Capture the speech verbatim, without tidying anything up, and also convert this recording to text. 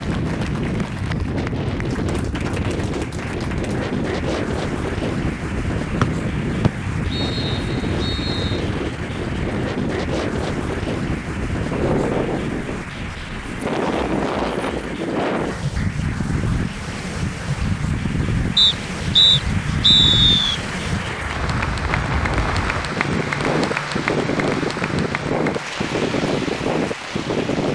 (no speech)